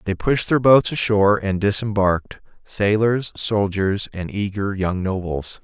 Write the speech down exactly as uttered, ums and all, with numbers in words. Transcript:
They pushed their boats ashore and disembarked, sailors, soldiers, and eager young nobles.